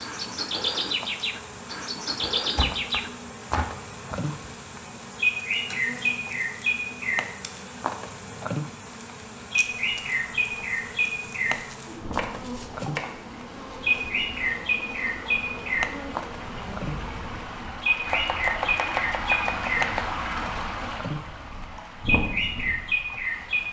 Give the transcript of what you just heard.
Aduh.